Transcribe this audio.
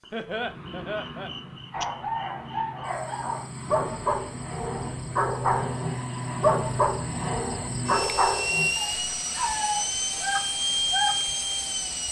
(no speech)